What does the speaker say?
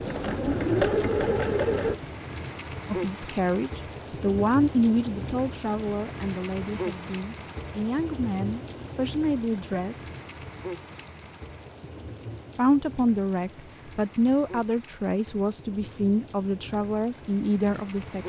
Of this carriage, the one in which the tall traveller and the lady had been, a young man, fashionably dressed, found upon the wreck, but no other trace was to be seen of the travellers in either of the sections.